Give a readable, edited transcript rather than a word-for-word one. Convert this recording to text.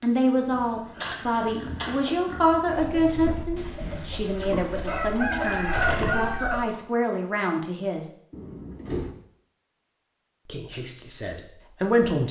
And they was all, "Bobby, was your father a good husband?" she demanded with a sudden turn that brought her eyes squarely round to his. King Hasty said, and went on